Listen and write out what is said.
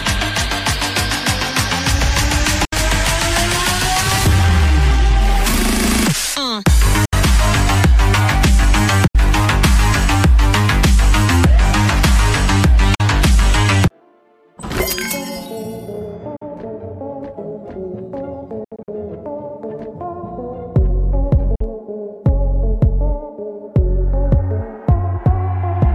(no speech)